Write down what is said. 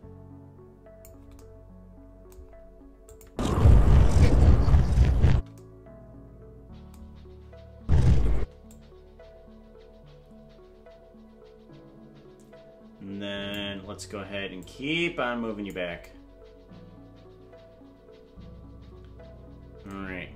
And then let's go ahead and keep on moving you back. All right.